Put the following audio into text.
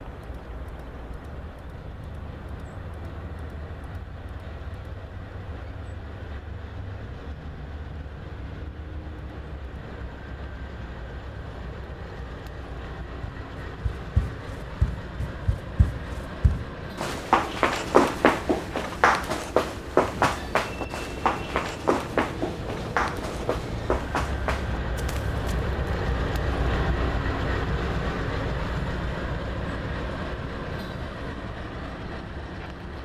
(no speech)